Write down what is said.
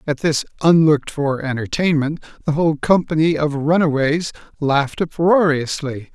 At this unlooked-for entertainment, the whole company of runaways laughed uproariously.